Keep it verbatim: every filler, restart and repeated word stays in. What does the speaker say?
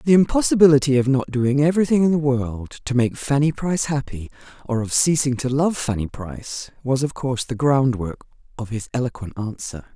The impossibility of not doing everything in the world to make Fanny Price happy, or of ceasing to love Fanny Price, was of course the groundwork of his eloquent answer.